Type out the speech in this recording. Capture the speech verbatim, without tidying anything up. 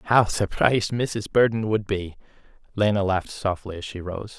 How surprised Missus Burden would be. Lena laughed softly as she rose.